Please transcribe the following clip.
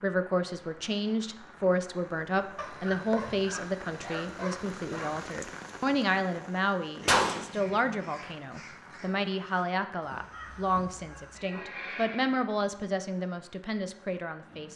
River courses were changed, forests were burnt up, and the whole face of the country was completely altered. Joining island of Maui is a still larger volcano, the mighty Haleakala, long since extinct, but memorable as possessing the most stupendous crater on the face